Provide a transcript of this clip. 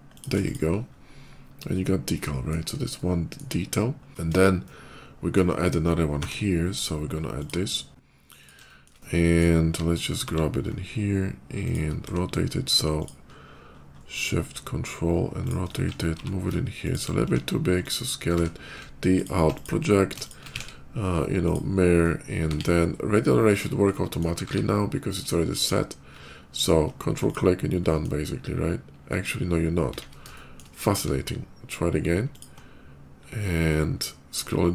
There you go. And you got decal, right? So there's one detail. And then we're gonna add another one here. So we're gonna add this. And let's just grab it in here and rotate it. So Shift, Control, and rotate it. Move it in here. It's a little bit too big, so scale it. D, Alt, Project. Mirror, and then radial array should work automatically now because it's already set. So control click and you're done basically, right? Actually, no, you're not. Fascinating. Try it again and scroll it